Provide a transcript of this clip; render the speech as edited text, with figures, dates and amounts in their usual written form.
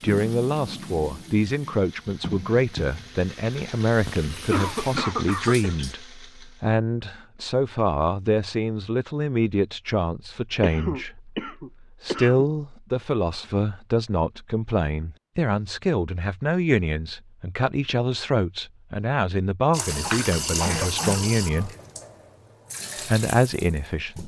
During the last war, these encroachments were greater than any American could have possibly dreamed. And so far there seems little immediate chance for change. Still, the philosopher does not complain. They're unskilled and have no unions, and cut each other's throats, and ours in the bargain if we don't belong to a strong union. And as inefficient